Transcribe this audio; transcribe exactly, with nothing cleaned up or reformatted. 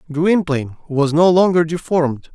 Gwynplaine was no longer deformed.